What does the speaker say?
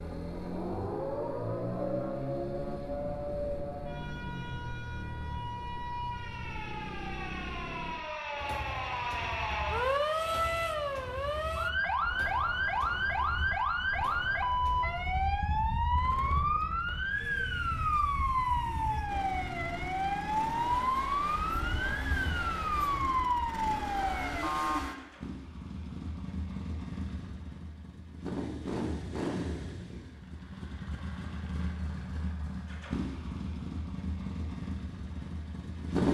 (no speech)